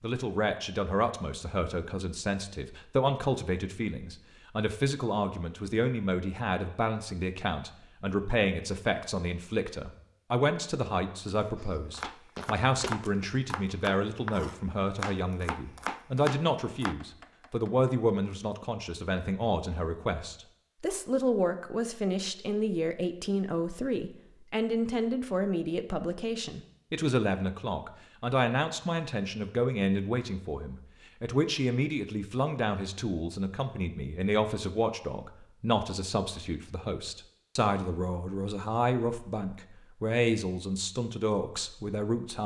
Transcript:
The little wretch had done her utmost to hurt her cousin's sensitive, though uncultivated feelings, and a physical argument was the only mode he had of balancing the account and repaying its effects on the inflictor. I went to the Heights as I proposed. My housekeeper entreated me to bear a little note from her to her young lady, and I did not refuse, for the worthy woman was not conscious of anything odd in her request. This little work was finished in the year 1803, and intended for immediate publication. It was 11 o'clock, and I announced my intention of going in and waiting for him, at which he immediately flung down his tools and accompanied me in the office of watchdog, not as a substitute for the host. Side of the road rose a high, rough bank, where hazels and stunted oaks, with their roots